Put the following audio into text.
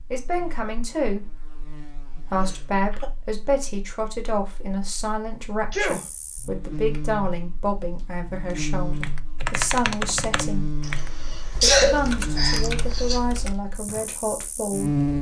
"Is Ben coming too?" asked Bab as Betty trotted off in a silent rapture with the big darling bobbing over her shoulder. The sun was setting. It plunged toward the horizon like a red-hot ball.